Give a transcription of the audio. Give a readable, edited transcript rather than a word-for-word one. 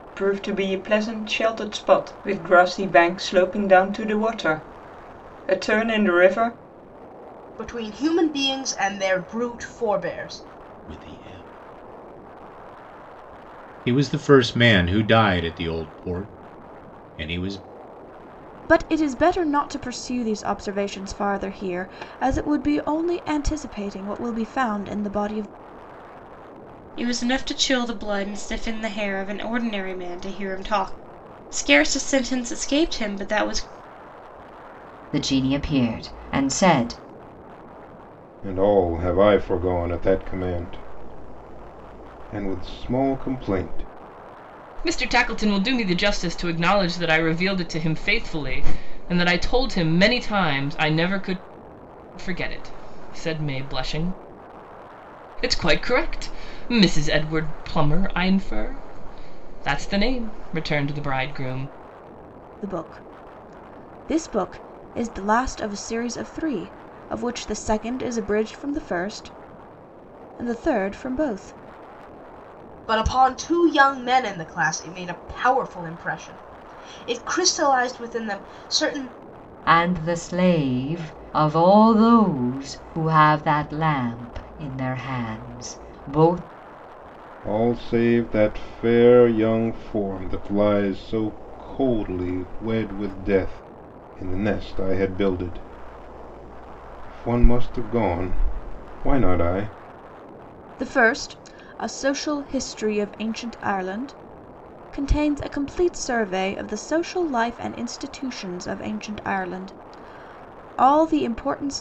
proved to be a pleasant sheltered spot with grassy banks sloping down to the water. A turn in the river between human beings and their brute forebears. With the ebb. He was the first man who died at the old port, and he was... But it is better not to pursue these observations farther here, as it would be only anticipating what will be found in the body of... It was enough to chill the blood and stiffen the hair of an ordinary man to hear him talk. Scarce a sentence escaped him, but that was... The genie appeared, and said, And all have I foregone at that command, and with small complaint. Mr. Tackleton will do me the justice to acknowledge that I revealed it to him faithfully, and that I told him many times I never could forget it, said May, blushing. It's quite correct, Mrs. Edward Plummer, I infer. That's the name, returned the bridegroom. The book. This book is the last of a series of 3, of which the second is abridged from the first, and the third from both. But upon 2 young men in the class it made a powerful impression. It crystallized within them certain... And the slave of all those who have that lamp in their hands, both... All save that fair young form that lies so coldly wed with death in the nest I had builded. If one must have gone, why not I? The first, A Social History of Ancient Ireland, contains a complete survey of the social life and institutions of ancient Ireland. All the important